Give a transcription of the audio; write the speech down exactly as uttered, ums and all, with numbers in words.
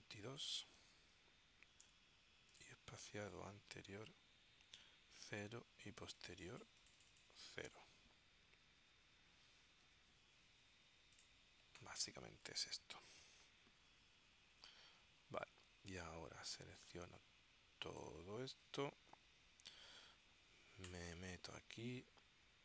veintidós y espaciado anterior cero y posterior cero. Básicamente es esto. Vale, y ahora selecciono todo esto, me meto aquí